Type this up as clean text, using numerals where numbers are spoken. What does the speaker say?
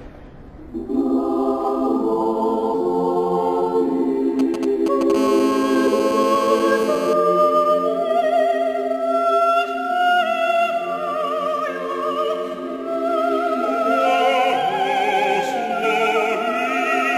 (no speech)